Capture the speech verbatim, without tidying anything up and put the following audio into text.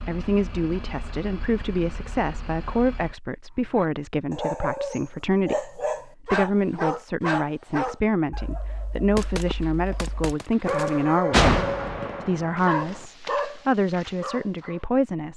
Everything is duly tested and proved to be a success by a corps of experts before it is given to the practicing fraternity. The government holds certain rights in experimenting that no physician or medical school would think of having in our world. These are harmless. Others are to a certain degree poisonous.